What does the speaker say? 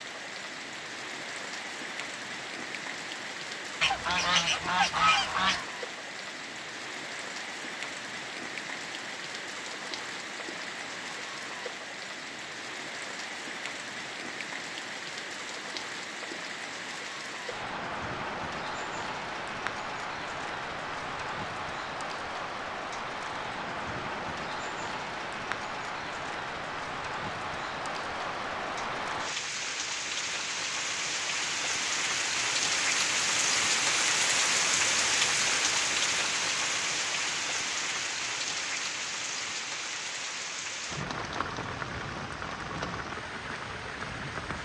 (no speech)